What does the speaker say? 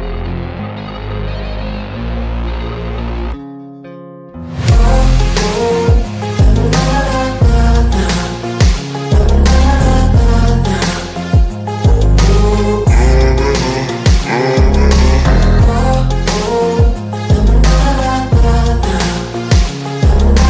(no speech)